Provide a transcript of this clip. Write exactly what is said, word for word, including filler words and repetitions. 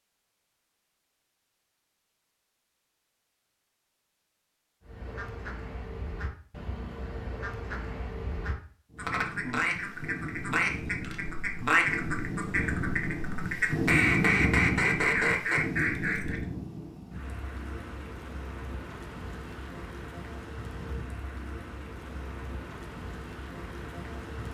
(no speech)